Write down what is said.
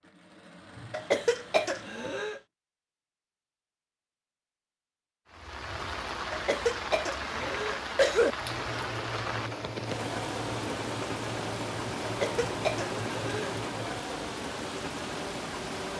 (no speech)